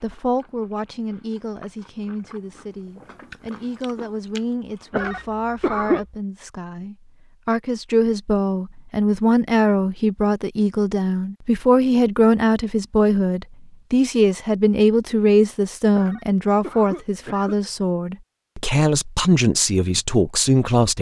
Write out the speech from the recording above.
The folk were watching an eagle as he came into the city, an eagle that was winging its way far, far up in the sky. Arcas drew his bow, and with one arrow he brought the eagle down. Before he had grown out of his boyhood, Theseus had been able to raise the stone and draw forth his father's sword. The careless pungency of his talk soon classed him